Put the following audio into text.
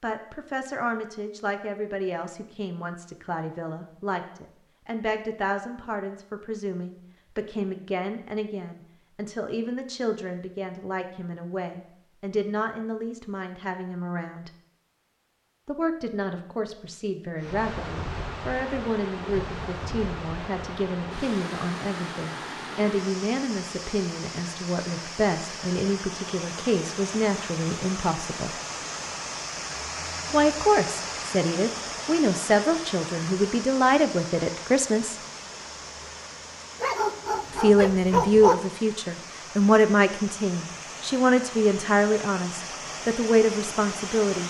But Professor Armitage, like everybody else who came once to Cloudy Villa, liked it, and begged 1,000 pardons for presuming, but came again and again, until even the children began to like him in a way, and did not in the least mind having him around. The work did not, of course, proceed very rapidly, for everyone in the group of 15 or more had to give an opinion on everything, and a unanimous opinion as to what looked best in any particular case was naturally impossible. "Why, of course," said Edith. "We know several children who would be delighted with it at Christmas." Feeling that in view of the future and what it might contain, she wanted to be entirely honest, that the weight of responsibility